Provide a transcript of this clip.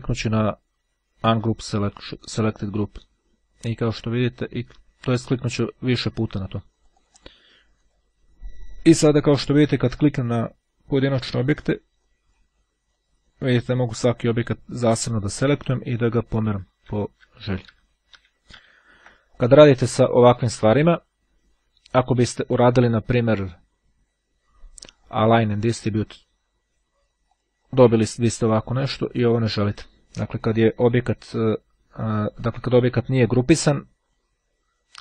kliknući na Ungroup Selected Group. I kao što vidite, to jest kliknuću više puta na to. I sada kao što vidite, kad kliknem na pojedinačne objekte, vidite mogu svaki objekat zasebno da selektujem i da ga pomeram po želji. Kad radite sa ovakvim stvarima, ako biste uradili na primjer Align and Distribute, dobili biste ovako nešto i ovo ne želite. Dakle, kad objekat nije grupisan,